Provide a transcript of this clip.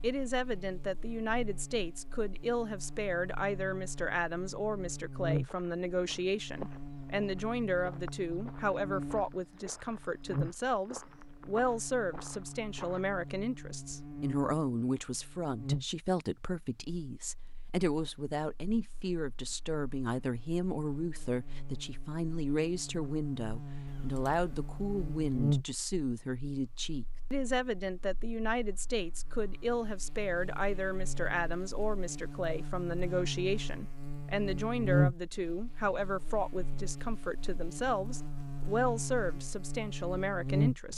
It is evident that the United States could ill have spared either Mr. Adams or Mr. Clay from the negotiation, and the joinder of the two, however fraught with discomfort to themselves, well served substantial American interests. In her own, which was front, she felt at perfect ease, and it was without any fear of disturbing either him or Reuther that she finally raised her window and allowed the cool wind to soothe her heated cheek. It is evident that the United States could ill have spared either Mr. Adams or Mr. Clay from the negotiation, and the joinder of the two, however fraught with discomfort to themselves, well served substantial American interests.